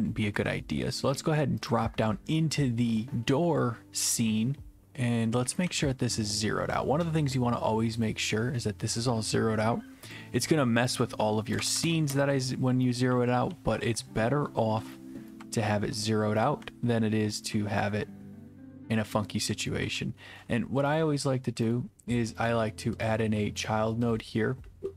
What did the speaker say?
be a good idea. So let's go ahead and drop down into the door scene and let's make sure that this is zeroed out. One of the things you want to always make sure is that this is all zeroed out. It's going to mess with all of your scenes when you zero it out, but it's better off to have it zeroed out than it is to have it in a funky situation. And what I always like to do is I like to add in a child node here